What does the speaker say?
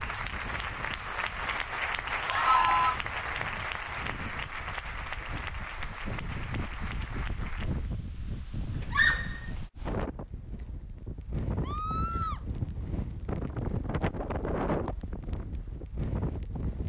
(no speech)